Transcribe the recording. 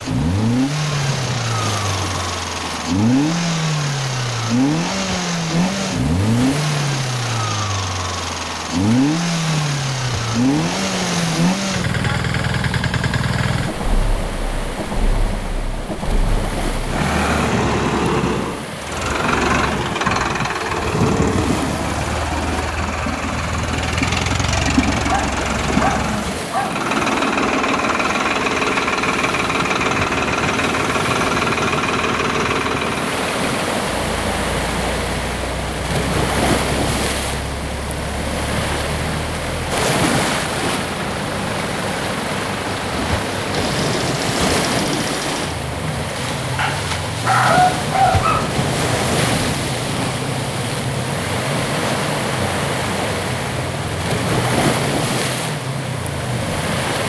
(no speech)